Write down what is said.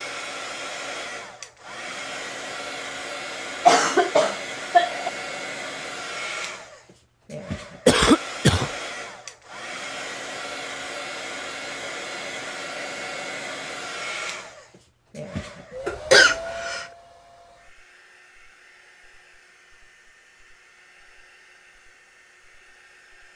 (no speech)